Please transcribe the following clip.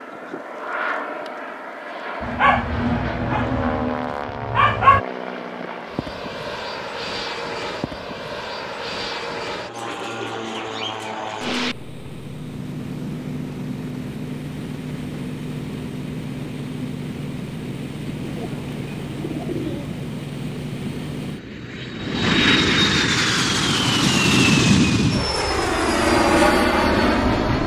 (no speech)